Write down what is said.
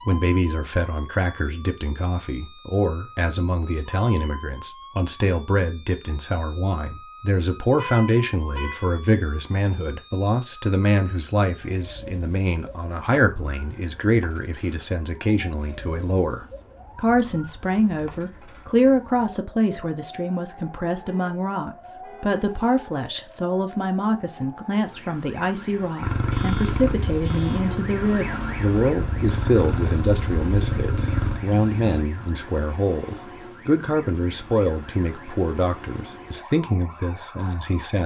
when babies are fed on crackers dipped in coffee, or, as among the Italian immigrants, on stale bread dipped in sour wine, there is a poor foundation laid for a vigorous manhood. The loss to the man whose life is in the main on a higher plane is greater if he descends occasionally to a lower. Carson sprang over, clear across a place where the stream was compressed among rocks, but the parfleche sole of my moccasin glanced from the icy rock and precipitated me into the river. The world is filled with industrial misfits, round men in square holes. Good carpenters spoiled to make poor doctors. I was thinking of this as he sat